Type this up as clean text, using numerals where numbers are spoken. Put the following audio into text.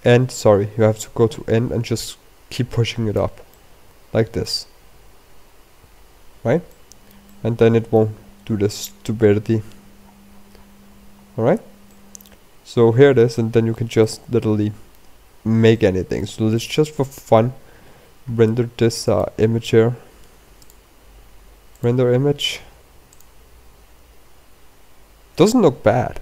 end, sorry, you have to go to end and just keep pushing it up like this, right? And then it won't do the stupidity. Alright, so here it is, and then you can just literally make anything. So let's just for fun render this image here. Render image. Doesn't look bad.